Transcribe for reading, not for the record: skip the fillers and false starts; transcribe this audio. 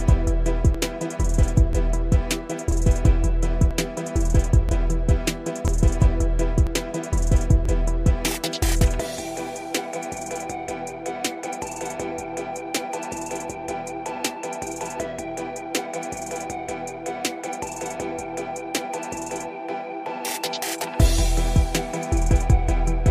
(no speech)